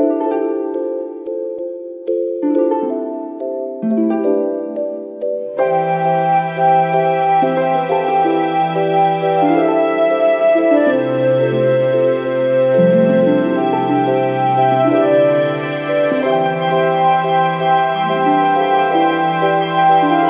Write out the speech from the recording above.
(no speech)